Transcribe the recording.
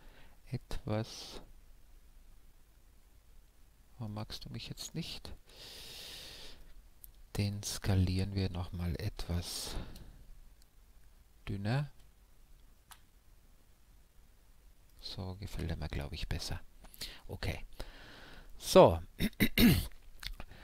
etwas... Warum magst du mich jetzt nicht? Den skalieren wir nochmal etwas dünner. So gefällt er mir, glaube ich, besser. Okay. So.